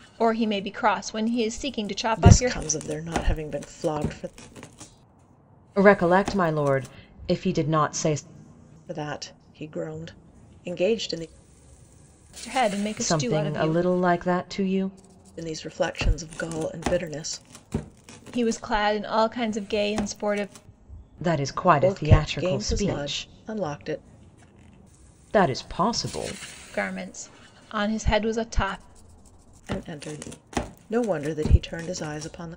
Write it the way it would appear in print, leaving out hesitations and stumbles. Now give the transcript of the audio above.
Or he may be cross when he is seeking to chop off your... This comes of their not having been flogged for... Recollect, my lord, if he did not say... For that, he groaned, engaged in the... Your head and make a stew out of you. Something a little like that to you? In these reflections of gall and bitterness. He was clad in all kinds of gay and sportive... That is quite a theatrical speech. Unlocked it. That is possible. Garments. On his head was a top. And entered. No wonder that he turned his eyes upon the...